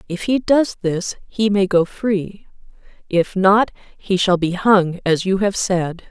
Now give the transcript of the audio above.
If he does this, he may go free. If not, he shall be hung, as you have said.